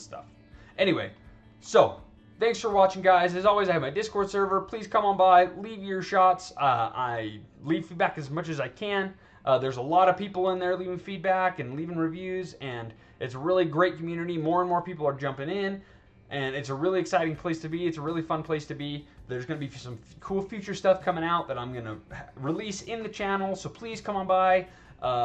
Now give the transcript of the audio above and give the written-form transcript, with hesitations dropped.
stuff. Anyway, so thanks for watching, guys. As always, I have my Discord server. Please come on by, leave your shots. I leave feedback as much as I can. There's a lot of people in there leaving feedback and leaving reviews, and it's a really great community. More and more people are jumping in, and it's a really exciting place to be. It's a really fun place to be. There's going to be some cool future stuff coming out that I'm going to release in the channel, so please come on by.